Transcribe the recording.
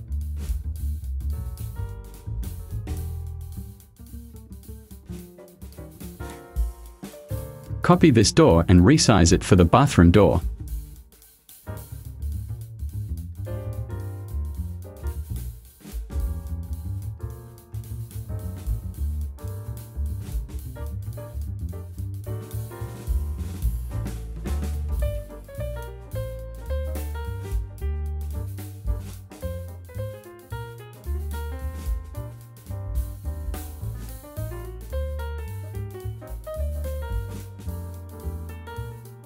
Copy this door and resize it for the bathroom door.